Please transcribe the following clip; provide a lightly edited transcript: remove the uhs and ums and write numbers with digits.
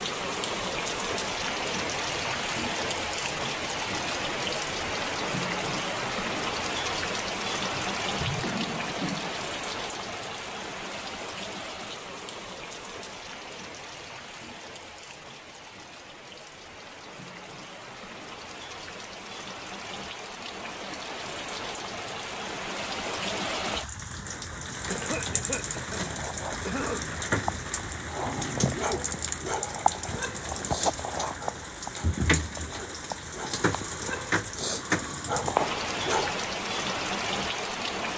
(no speech)